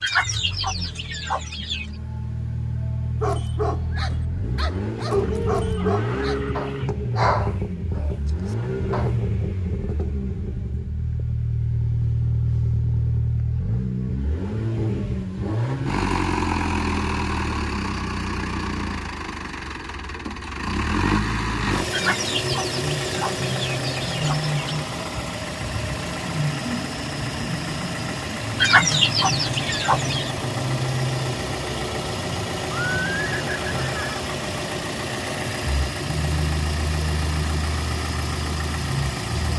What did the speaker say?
(no speech)